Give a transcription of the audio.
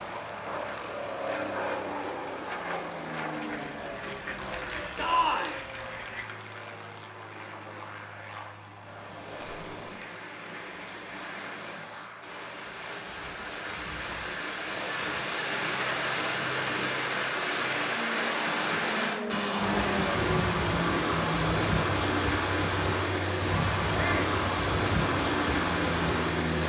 (no speech)